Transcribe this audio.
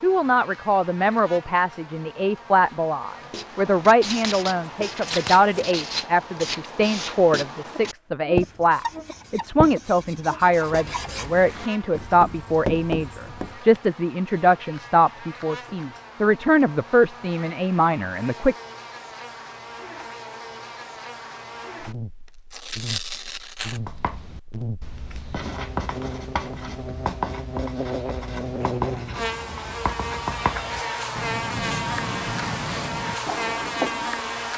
Who will not recall the memorable passage in the A-flat Ballade, where the right hand alone takes up the dotted eighth after the sustained chord of the sixth of A-flat? It swung itself into the higher register, where it came to a stop before A major, just as the introduction stopped before C. The return of the first theme in A minor and the quick